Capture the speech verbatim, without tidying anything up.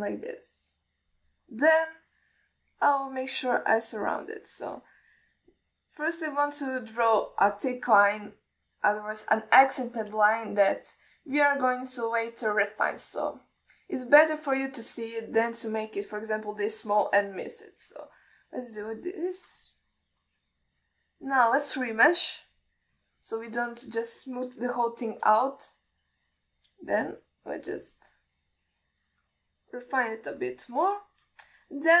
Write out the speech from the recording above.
like this. Then I will make sure I surround it. So first we want to draw a thick line, otherwise an accented line that we are going to later refine. So it's better for you to see it than to make it, for example, this small and miss it. So let's do this. Now let's remesh, so we don't just smooth the whole thing out. Then we just refine it a bit more. Then